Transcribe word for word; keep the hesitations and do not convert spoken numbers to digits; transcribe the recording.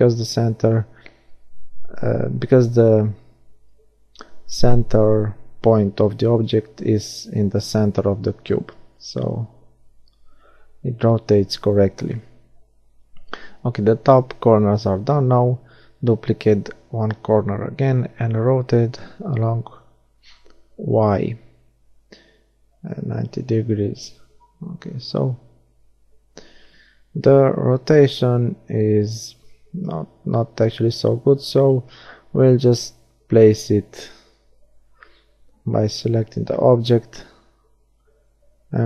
because the center uh, because the center point of the object is in the center of the cube, so it rotates correctly. Okay, the top corners are done. Now duplicate one corner again and rotate along Y at ninety degrees. Okay, so the rotation is not not actually so good, so we'll just place it by selecting the object